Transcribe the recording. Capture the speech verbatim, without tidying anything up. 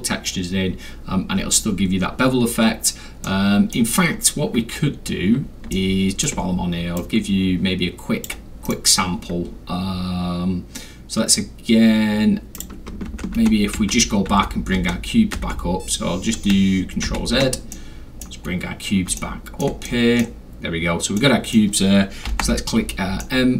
textures in, um, and it'll still give you that bevel effect. Um, in fact, what we could do is, just while I'm on here, I'll give you maybe a quick quick sample. Um, so let's again, maybe if we just go back and bring our cubes back up, so I'll just do Control Z, let's bring our cubes back up here. There we go, so we've got our cubes there. So let's click uh, M